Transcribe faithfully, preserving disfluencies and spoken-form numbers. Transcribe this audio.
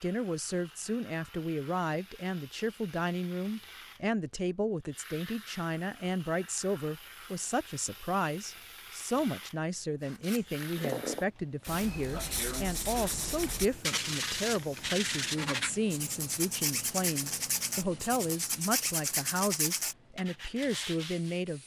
Dinner was served soon after we arrived, and the cheerful dining room and the table with its dainty china and bright silver was such a surprise. So much nicer than anything we had expected to find here, and all so different from the terrible places we had seen since reaching the plains. The hotel is much like the houses and appears to have been made of